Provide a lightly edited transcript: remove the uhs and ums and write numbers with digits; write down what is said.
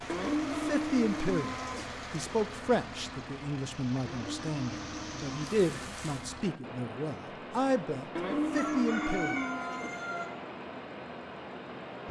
50 Imperial. He spoke French that the Englishman might understand him, but he did not speak it very well. I bet 50 Imperial.